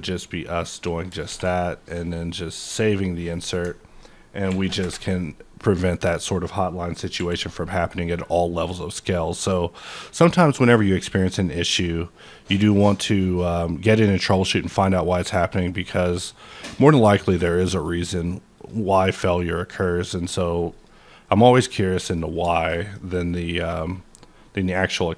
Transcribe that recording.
just be us doing just that and then just saving the insert, and we just can prevent that sort of hotline situation from happening at all levels of scale. So sometimes whenever you experience an issue, you do want to get in and troubleshoot and find out why it's happening, because more than likely there is a reason why failure occurs. And so I'm always curious into why than the actual